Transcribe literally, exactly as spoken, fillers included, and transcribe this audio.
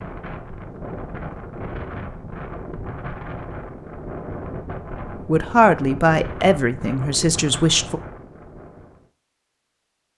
would hardly buy everything her sisters wished for.